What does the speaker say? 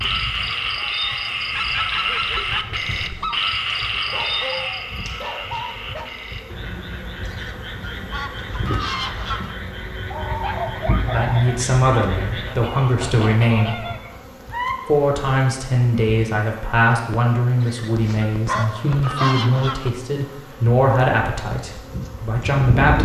That needs some other, though hunger still remain. 4 times 10 days I have passed wandering this woody maze, and human food nor tasted, nor had appetite. By John the Baptist,